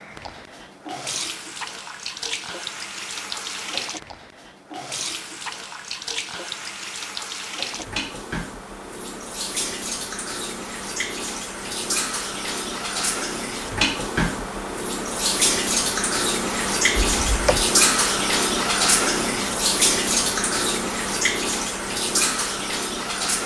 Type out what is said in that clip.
(no speech)